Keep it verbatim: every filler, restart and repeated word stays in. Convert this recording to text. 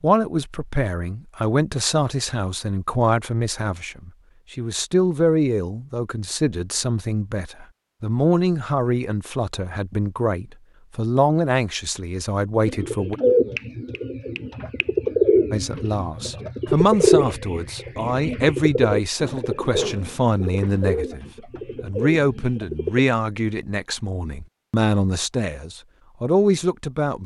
While it was preparing, I went to Satis house and inquired for Miss Havisham. She was still very ill, though considered something better. The morning hurry and flutter had been great, for long and anxiously as I had waited for weeks at last. For months afterwards, I every day settled the question finally in the negative, and reopened and re-argued it next morning. Man on the stairs, I'd always looked about me